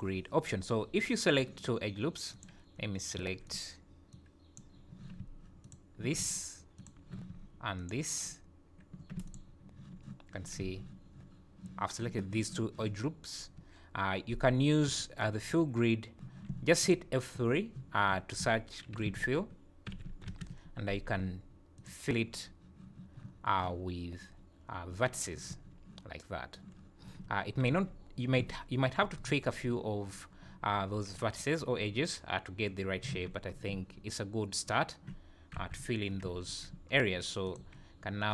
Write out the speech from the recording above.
grid option. So if you select 2 edge loops, let me select this and this. You can see I've selected these 2 edge loops. You can use the fill grid. Just hit F3 to search grid fill, and you can fill it with vertices like that. It may not. You might have to tweak a few of those vertices or edges to get the right shape, but I think it's a good start to fill in those areas. So can now